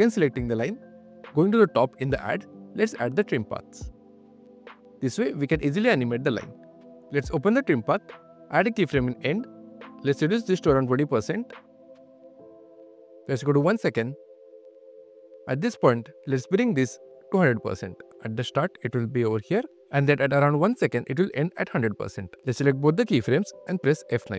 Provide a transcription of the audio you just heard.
Then selecting the line, going to the top in the add, let's add the trim paths. This way we can easily animate the line. Let's open the trim path, add a keyframe in end. Let's reduce this to around 20%. Let's go to 1 second. At this point, let's bring this to 100%. At the start, it will be over here, and then at around 1 second, it will end at 100%. Let's select both the keyframes and press F9.